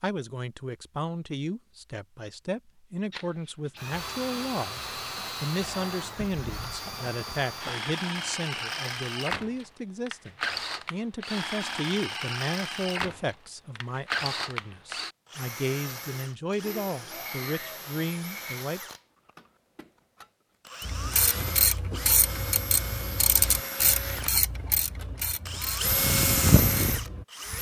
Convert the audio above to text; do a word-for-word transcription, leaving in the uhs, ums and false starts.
I was going to expound to you, step by step, in accordance with natural laws, the misunderstandings that attack the hidden center of the loveliest existence, and to confess to you the manifold effects of my awkwardness. I gazed and enjoyed it all, the rich green, the white...